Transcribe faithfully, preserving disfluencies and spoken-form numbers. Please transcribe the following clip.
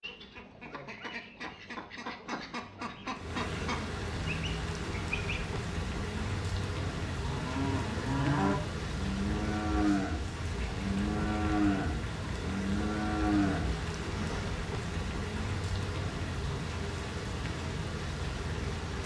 (no speech)